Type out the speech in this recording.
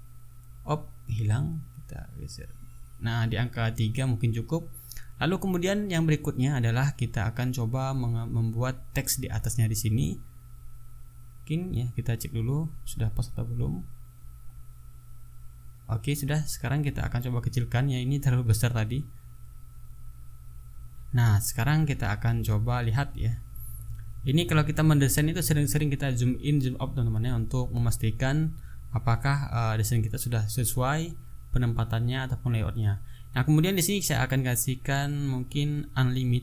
hilang, kita geser. Nah, di angka 3 mungkin cukup. Lalu kemudian yang berikutnya adalah kita akan coba membuat teks di atasnya di sini. Mungkin ya, kita cek dulu sudah pas atau belum. Oke, sudah. Sekarang kita akan coba kecilkan ya, ini terlalu besar tadi. Nah, sekarang kita akan coba lihat ya. Ini kalau kita mendesain itu sering-sering kita zoom in, zoom out teman-teman ya, untuk memastikan apakah desain kita sudah sesuai penempatannya ataupun layoutnya. Nah, kemudian di sini saya akan kasihkan mungkin unlimited